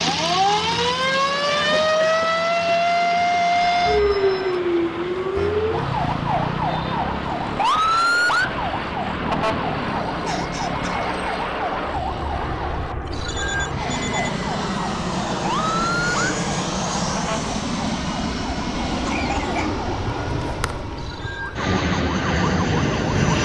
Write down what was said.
(no speech)